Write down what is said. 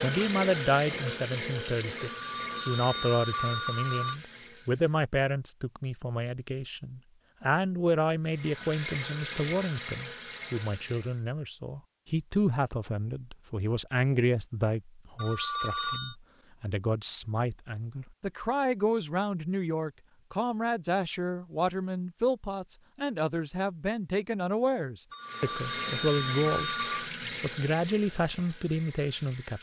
My dear mother died in 1736. Soon after our return from England, whither my parents took me for my education, and where I made the acquaintance of Mr. Warrington, whom my children never saw. He too hath offended, for he was angry as thy horse struck him, and the gods smite anger. The cry goes round New York, Comrades Asher, Waterman, Philpotts, and others have been taken unawares. As well as gold was gradually fashioned to the imitation of the cap.